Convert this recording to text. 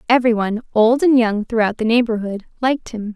Everyone, old and young throughout the neighborhood, liked him.